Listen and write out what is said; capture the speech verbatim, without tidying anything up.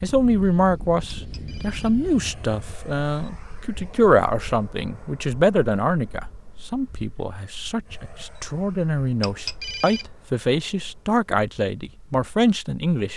His only remark was, there's some new stuff, uh, Cuticura or something, which is better than Arnica. Some people have such extraordinary notions. White, vivacious, dark-eyed lady, more French than English.